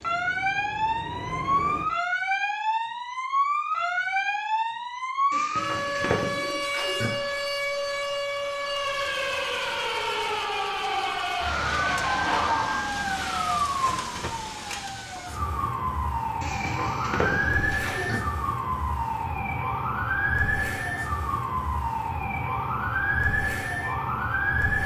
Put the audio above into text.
(no speech)